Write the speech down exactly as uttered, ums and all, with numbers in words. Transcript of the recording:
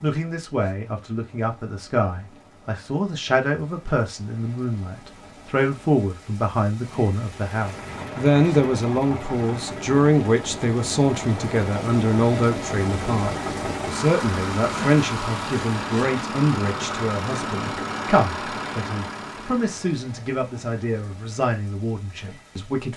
Looking this way, after looking up at the sky, I saw the shadow of a person in the moonlight, thrown forward from behind the corner of the house. Then there was a long pause, during which they were sauntering together under an old oak tree in the park. Certainly that friendship had given great umbrage to her husband. Come, said he, promise Susan to give up this idea of resigning the wardenship. His wicked